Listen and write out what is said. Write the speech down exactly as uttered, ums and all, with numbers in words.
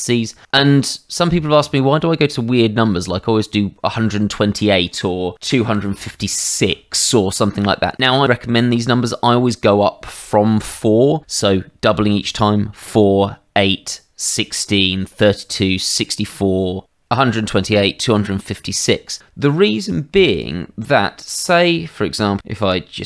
C's. And some people have asked me, why do I go to weird numbers like I always do one hundred twenty-eight or two hundred fifty-six or something like that? Now, I recommend these numbers. I always go up from four, so doubling each time, four, eight, sixteen, thirty-two, sixty-four, one hundred twenty-eight, two hundred fifty-six. The reason being that, say, for example, if I just